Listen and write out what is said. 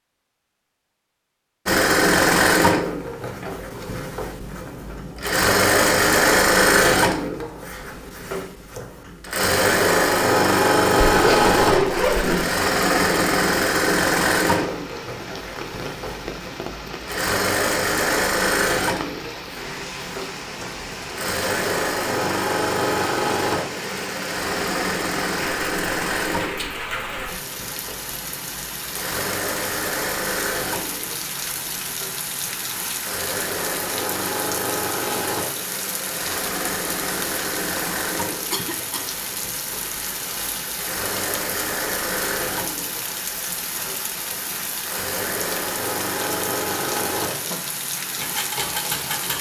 (no speech)